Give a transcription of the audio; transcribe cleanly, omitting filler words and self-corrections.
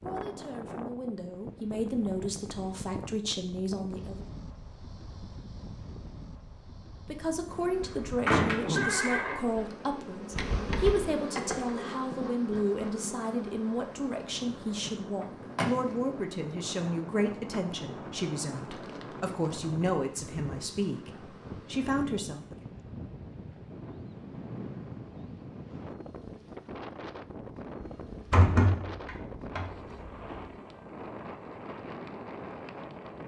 Before they turned from the window, he made them notice the tall factory chimneys on the other. Because according to the direction in which the smoke curled upwards, he was able to tell how the wind blew and decided in what direction he should walk. Lord Warburton has shown you great attention, she resumed. Of course you know it's of him I speak. She found herself again.